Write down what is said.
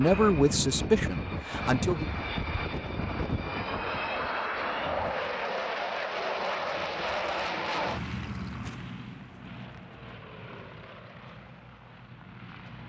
never with suspicion until he